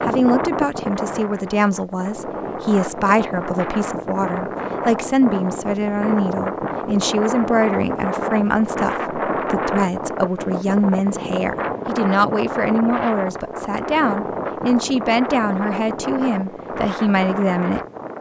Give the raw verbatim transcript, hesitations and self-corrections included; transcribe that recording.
Having looked about him to see where the damsel was, he espied her above a piece of water, like sunbeams threaded on a needle, and she was embroidering at a frame unstuffed, the threads of which were young men's hair. He did not wait for any more orders, but sat down, and she bent down her head to him, that he might examine it.